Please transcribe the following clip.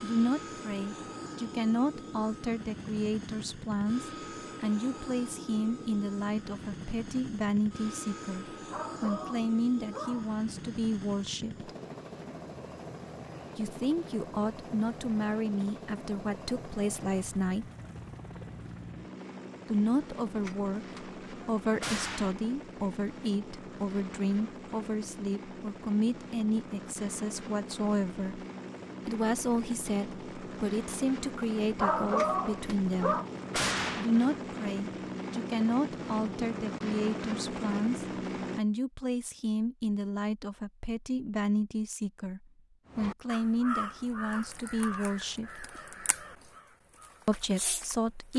Do not pray. You cannot alter the Creator's plans, and you place Him in the light of a petty vanity seeker when claiming that He wants to be worshipped. You think you ought not to marry me after what took place last night? Do not overwork, overstudy, overeat, overdrink, oversleep, or commit any excesses whatsoever. It was all he said, but it seemed to create a gulf between them. Do not pray. You cannot alter the Creator's plans, and you place Him in the light of a petty vanity seeker when claiming that He wants to be worshipped. Object sought